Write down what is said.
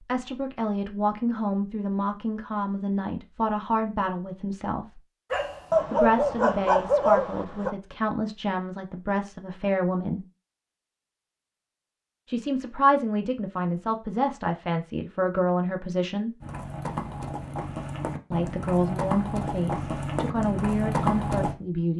Esterbrook Elliott, walking home through the mocking calm of the night, fought a hard battle with himself. The breast of the bay sparkled with its countless gems like the breast of a fair woman. She seemed surprisingly dignified and self-possessed, I fancied, for a girl in her position. The girl's mournful face took on a weird, unearthly beauty.